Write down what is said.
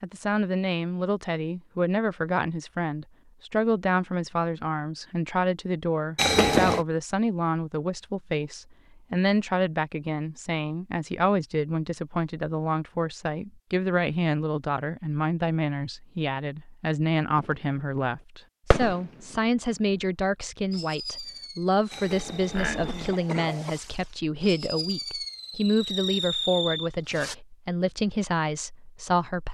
At the sound of the name, little Teddy, who had never forgotten his friend, struggled down from his father's arms and trotted to the door, looked out over the sunny lawn with a wistful face, and then trotted back again, saying, as he always did when disappointed at the longed-for sight, "Give the right hand, little daughter, and mind thy manners," he added, as Nan offered him her left. "So, science has made your dark skin white. Love for this business of killing men has kept you hid a week." He moved the lever forward with a jerk, and lifting his eyes, saw her